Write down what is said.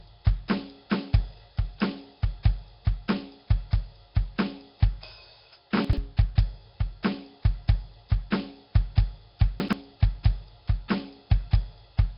(no speech)